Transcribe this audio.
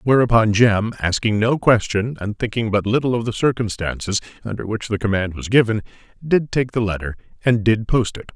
Whereupon Jem, asking no question and thinking but little of the circumstances under which the command was given, did take the letter and did post it.